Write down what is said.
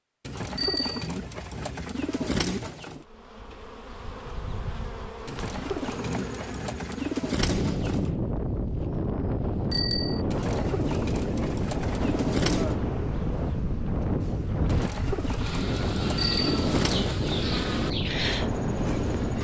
(no speech)